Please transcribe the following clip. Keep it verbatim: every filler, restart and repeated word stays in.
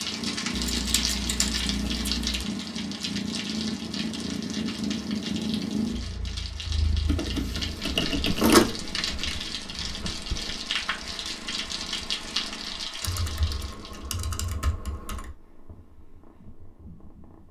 (no speech)